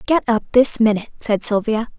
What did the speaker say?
Get up this minute, said Sylvia.